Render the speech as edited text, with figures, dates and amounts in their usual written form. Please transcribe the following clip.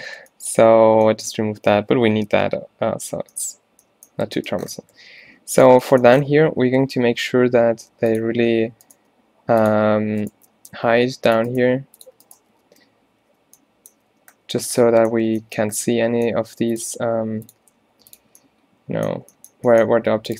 So I just removed that, but we need that, so it's not too troublesome. So for down here, we're going to make sure that they really hide down here, just so that we can't see any of these, you know, where the object